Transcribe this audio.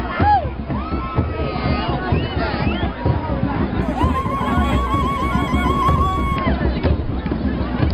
(no speech)